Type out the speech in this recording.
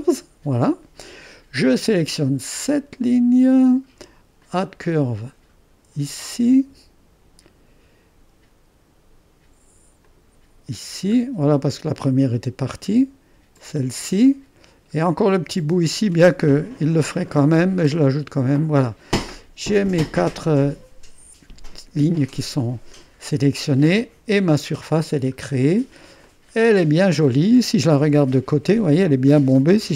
Voilà. Je sélectionne cette ligne, Add Curve ici, ici, voilà, parce que la première était partie, celle-ci, et encore le petit bout ici, bien qu'il le ferait quand même, mais je l'ajoute quand même, voilà. J'ai mes 4 lignes qui sont sélectionnées, et ma surface, elle est créée. Elle est bien jolie. Si je la regarde de côté, vous voyez, elle est bien bombée. Si